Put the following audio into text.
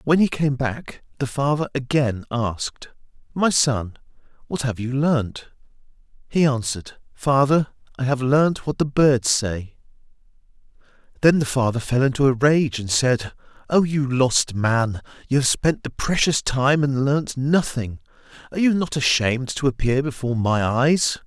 When he came back, the father again asked, "My son, what have you learnt?" He answered, "Father, I have learnt what the birds say." Then the father fell into a rage and said, "Oh, you lost man, you have spent the precious time and learnt nothing. Are you not ashamed to appear before my eyes?"